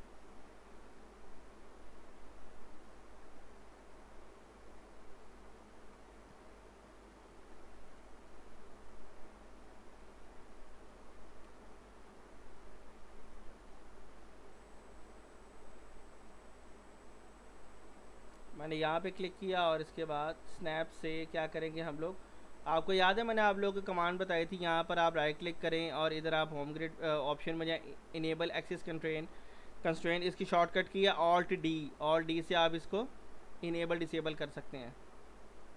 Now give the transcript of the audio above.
मैंने यहाँ पे क्लिक किया और इसके बाद स्नैप से क्या करेंगे हम लोग, आपको याद है मैंने आप लोगों को कमांड बताई थी, यहाँ पर आप राइट क्लिक करें और इधर आप होम ग्रिड ऑप्शन में जाए, इनेबल एक्सेस कंस्ट्रेंट इसकी शॉर्टकट की है ऑल्ट डी से आप इसको इनेबल डिसेबल कर सकते हैं।